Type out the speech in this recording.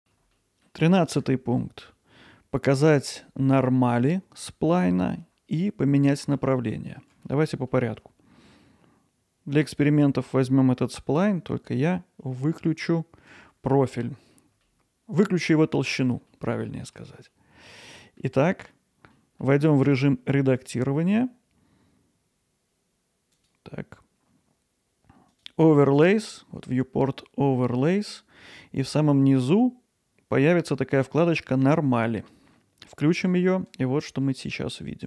13-й пункт. Показать нормали сплайна и поменять направление. Давайте по порядку. Для экспериментов возьмем этот сплайн, только я выключу профиль. Выключу его толщину, правильнее сказать. Итак, войдем в режим редактирования. Так. Overlays, вот Viewport Overlays. И в самом низу появится такая вкладочка «Нормали». Включим ее, и вот что мы сейчас видим.